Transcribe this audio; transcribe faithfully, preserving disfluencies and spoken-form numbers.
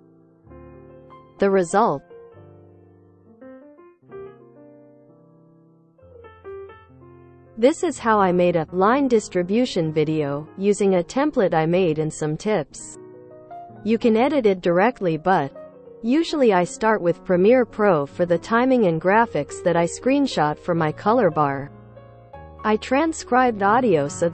The result. This is how I made a line distribution video, using a template I made and some tips. You can edit it directly, but usually I start with Premiere Pro for the timing and graphics that I screenshot for my color bar. I transcribed audio so